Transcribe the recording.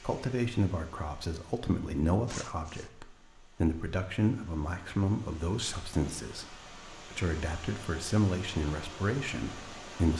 Cultivation of our crops is ultimately no other object than the production of a maximum of those substances which are adapted for assimilation and respiration in the